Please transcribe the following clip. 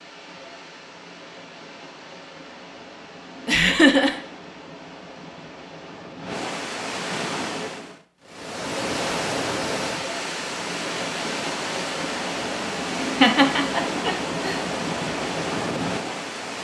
(no speech)